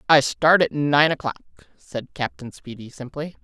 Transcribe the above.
"I start at 9 o'clock," said Captain Speedy simply.